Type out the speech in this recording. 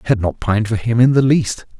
had not pined for him in the least.